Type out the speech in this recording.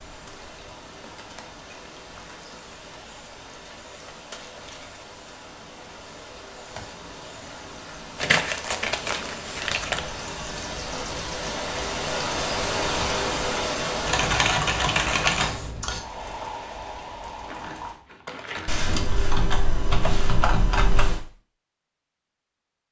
(no speech)